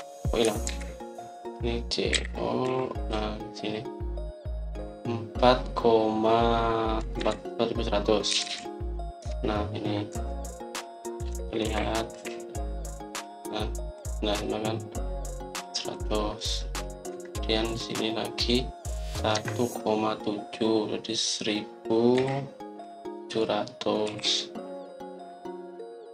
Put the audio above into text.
kok hilang ini CO. Nah di sini 4,4100. Nah ini lihat nah kan 100. Kemudian di sini lagi 1,7 jadi 1700.